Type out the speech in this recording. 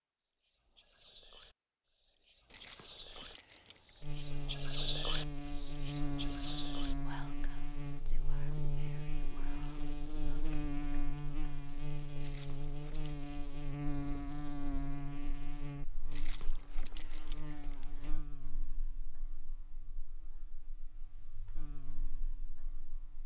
Welcome to our fairy world. Look into